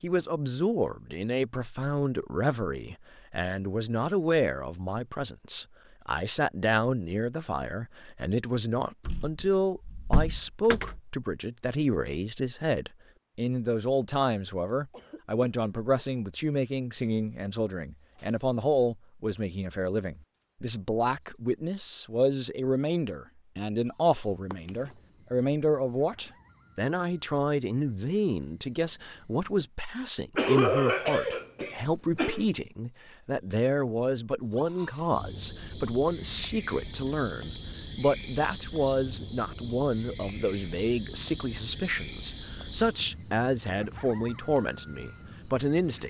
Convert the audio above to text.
He was absorbed in a profound reverie, and was not aware of my presence. I sat down near the fire, and it was not until I spoke to Bridget that he raised his head. In those old times, however, I went on progressing with shoemaking, singing, and soldiering, and upon the whole was making a fair living. This black witness was a remainder, and an awful remainder. A remainder of what? Then I tried in vain to guess what was passing in her heart, help repeating that there was but one cause, but one secret to learn. But that was not one of those vague, sickly suspicions, such as had formerly tormented me, but an instinct